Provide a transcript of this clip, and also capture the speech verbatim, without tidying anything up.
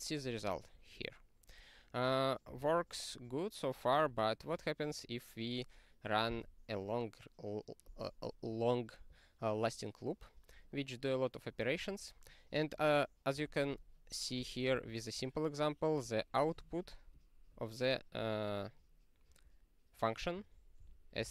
see the result here. Uh, works good so far, but what happens if we run a long, uh, long uh, lasting loop, which do a lot of operations? And uh, as you can see here with a simple example, the output of the uh, function